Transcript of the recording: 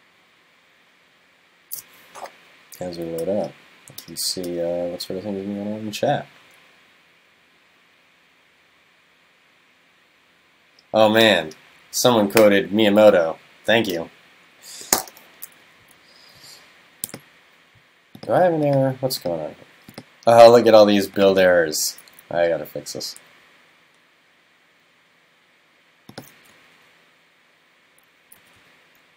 As we load up, you can see what sort of things are going on in the chat. Oh man, someone quoted Miyamoto. Thank you. Do I have an error? What's going on here? Oh, look at all these build errors. I gotta fix this.